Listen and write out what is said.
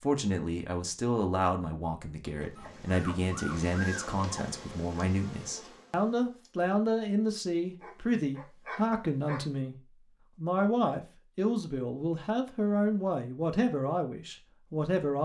Fortunately, I was still allowed my walk in the garret, and I began to examine its contents with more minuteness. Flounder, flounder in the sea, prithee, hearken unto me. My wife, Ilsebil, will have her own way, whatever I wish, whatever